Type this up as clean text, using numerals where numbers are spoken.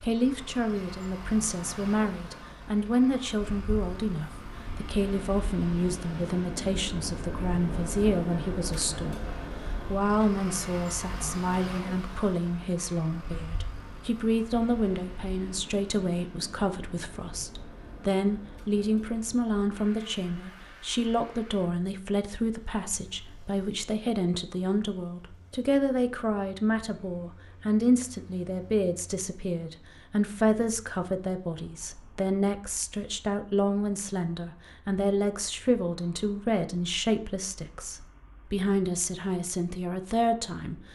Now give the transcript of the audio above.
Caliph Chariad and the princess were married, and when their children grew old enough, the Caliph often amused them with imitations of the Grand Vizier when he was asleep, while Mansour sat smiling and pulling his long beard. He breathed on the window pane, and straightway it was covered with frost. Then, leading Prince Milan from the chamber, she locked the door, and they fled through the passage by which they had entered the underworld. Together they cried Matabor, and instantly their beards disappeared, and feathers covered their bodies. Their necks stretched out long and slender, and their legs shriveled into red and shapeless sticks. Behind us, said Hyacinthia a third time,